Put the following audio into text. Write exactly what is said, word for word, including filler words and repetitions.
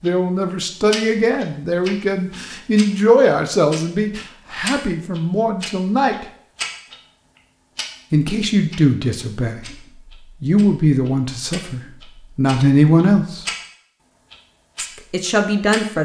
They'll never study again. There we can enjoy ourselves and be happy from morn till night. In case you do disobey, you will be the one to suffer, not anyone else. It shall be done for